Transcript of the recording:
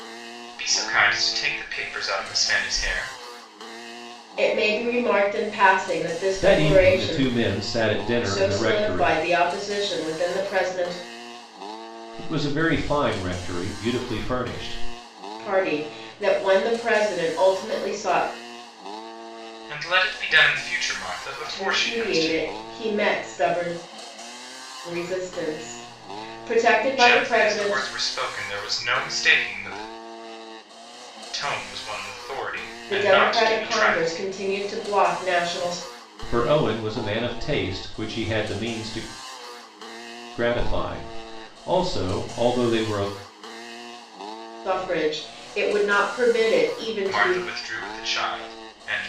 Be so kind as to take the papers out of Miss Fanny's hair. It may be remarked in passing that this declaration the two men sat at dinner so in the solidified the opposition within the President. It was a very fine rectory, beautifully furnished. Party that when the President ultimately sought and let it be done in the future, Martha, before she goes to it, he met stubborn resistance. Protected by the President. As the words were spoken, there was no mistaking that the tone was one of authority. The Democratic Congress continued to block national. For Owen was a man of taste, which he had the means to gratify. Also, although they were suffrage, it would not permit it even Martha to withdrew with the child, and